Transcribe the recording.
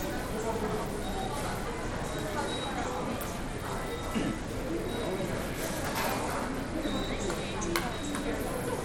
(no speech)